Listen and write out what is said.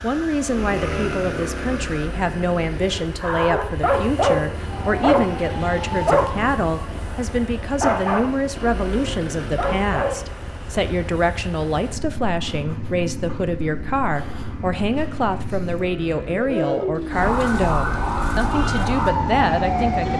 One reason why the people of this country have no ambition to lay up for the future or even get large herds of cattle has been because of the numerous revolutions of the past. Set your directional lights to flashing, raise the hood of your car, or hang a cloth from the radio aerial or car window. Nothing to do but that. I think I could